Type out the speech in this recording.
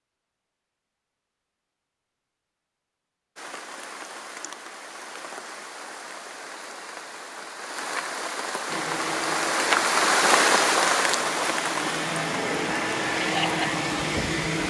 (no speech)